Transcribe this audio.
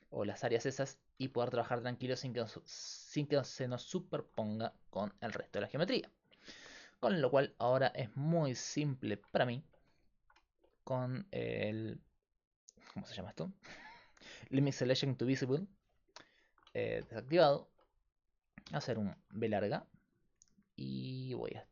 o las áreas esas y poder trabajar tranquilo sin que se nos superponga con el resto de la geometría. Con lo cual ahora es muy simple para mí con el... ¿cómo se llama esto? Limit Selection to Visible desactivado. Hacer un B larga. Y voy a